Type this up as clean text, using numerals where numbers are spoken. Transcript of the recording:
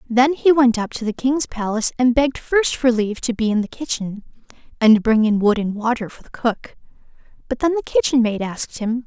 Then he went up to the king's palace and begged first for leave to be in the kitchen, and bring in wood and water for the cook. But then the kitchen maid asked him,